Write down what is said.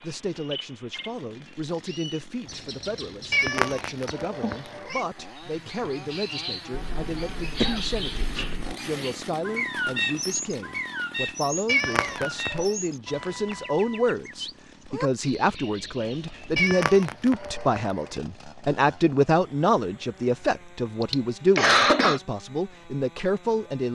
The state elections which followed resulted in defeats for the Federalists in the election of the governor, but they carried the legislature and elected 2 senators, General Schuyler and Rufus King. What followed is best told in Jefferson's own words, because he afterwards claimed that he had been duped by Hamilton and acted without knowledge of the effect of what he was doing, as possible in the careful and